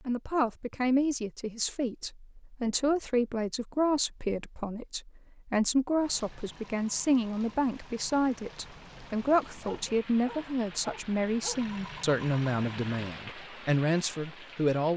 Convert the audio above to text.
and the path became easier to his feet. Then 2 or 3 blades of grass appeared upon it, and some grasshoppers began singing on the bank beside it, and Gluck thought he had never heard such merry singing. Certain amount of demand, and Ransford, who had always